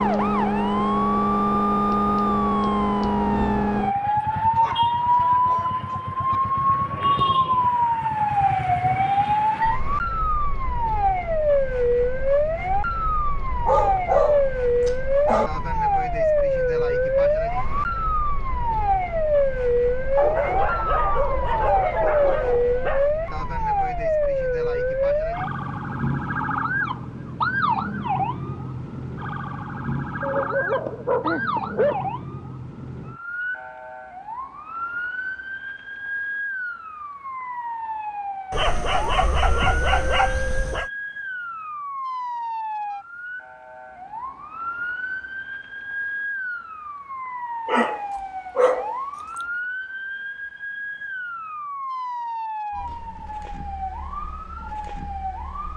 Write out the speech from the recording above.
(no speech)